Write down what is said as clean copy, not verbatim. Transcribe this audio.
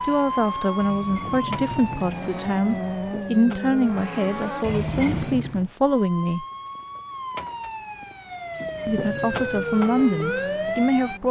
2 hours after, when I was in quite a different part of the town, in turning my head, I saw the same policeman following me. With that officer from London. He may have brought